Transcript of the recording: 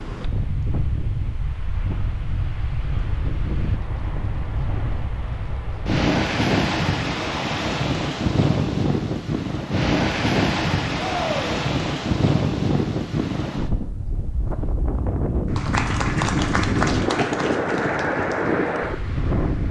(no speech)